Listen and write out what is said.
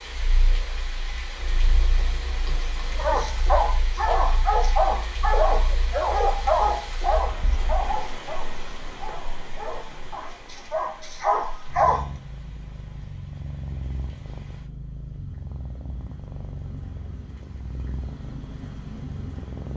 (no speech)